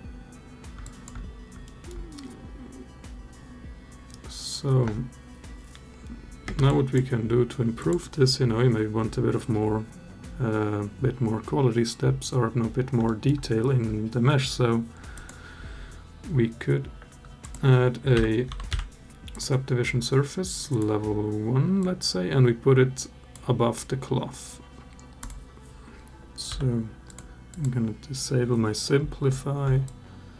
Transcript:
So now what we can do to improve this, you may want a bit more quality steps or a bit more detail in the mesh. So we could add a subdivision surface level 1, let's say, and we put it above the cloth. So I'm going to disable my simplify